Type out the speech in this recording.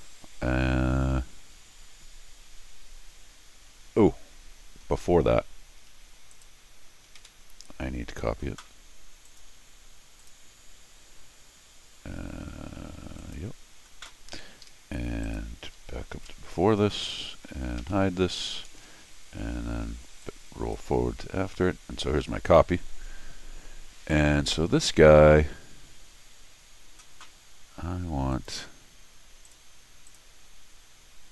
Oh, before that, I need to copy it. Yep. And back up to before this, and hide this, and then roll forward to after it. And so here's my copy. And so this guy, I want